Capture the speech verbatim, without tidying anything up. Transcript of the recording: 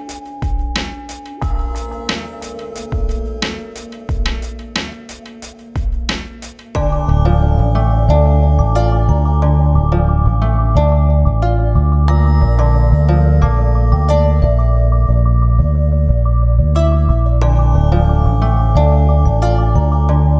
(no speech)